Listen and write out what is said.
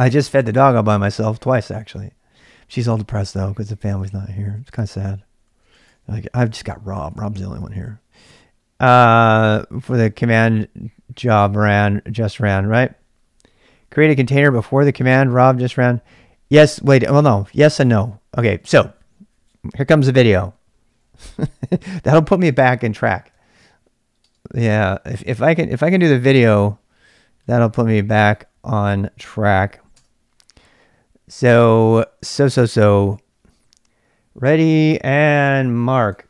I just fed the dog all by myself twice, actually. She's all depressed, though, because the family's not here. It's kind of sad. Like, I've just got Rob. Rob's the only one here. For the command job just ran, right? Create a container before the command Rob just ran. Yes, wait, well, no. Yes and no. Okay, so here comes the video. That'll put me back in track. Yeah, if I can do the video, that'll put me back on track. So ready and mark.